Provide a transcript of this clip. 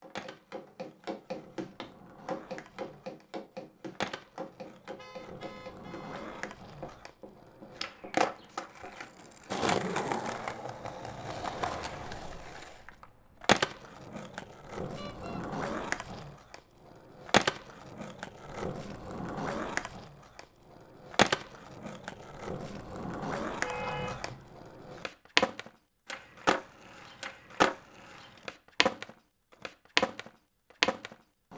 (no speech)